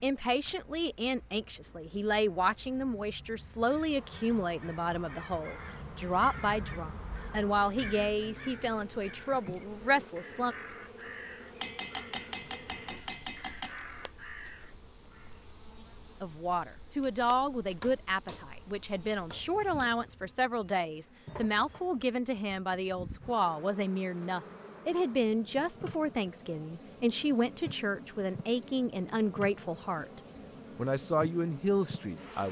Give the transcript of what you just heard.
Impatiently and anxiously, he lay watching the moisture slowly accumulate in the bottom of the hole, drop by drop. And while he gazed, he fell into a troubled, restless slumber. Of water. To a dog with a good appetite, which had been on short allowance for several days, the mouthful given to him by the old squaw was a mere nothing. It had been just before Thanksgiving, and she went to church with an aching and ungrateful heart. When I saw you in Hill Street, I